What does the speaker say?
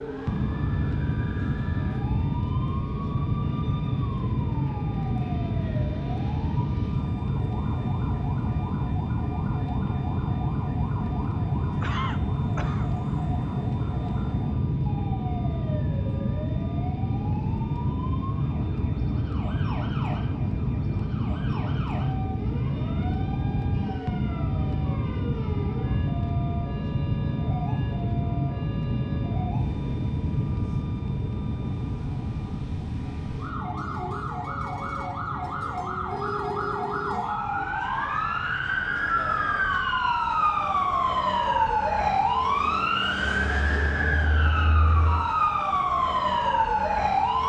(no speech)